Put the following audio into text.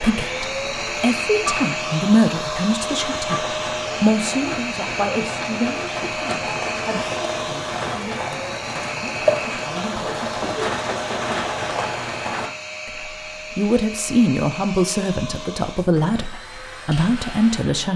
Every time the murderer comes to the chateau, Monson goes up by a slow You would have seen your humble servant at the top of a ladder, about to enter the chateau.